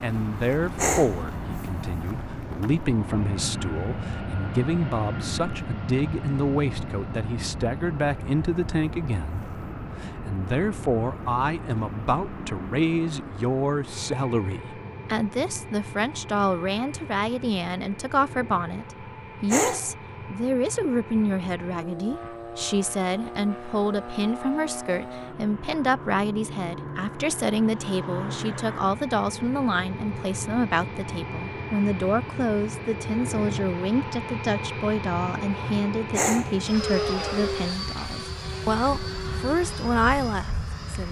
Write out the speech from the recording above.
And therefore, he continued, leaping from his stool and giving Bob such a dig in the waistcoat that he staggered back into the tank again, and therefore I am about to raise your salary. At this, the French doll ran to Raggedy Ann and took off her bonnet. Yes, there is a rip in your head, Raggedy, she said, and pulled a pin from her skirt and pinned up Raggedy's head. After setting the table, she took all the dolls from the line and placed them about the table. When the door closed, the tin soldier winked at the Dutch boy doll and handed the imitation turkey to the pin dolls. Well, first when I left,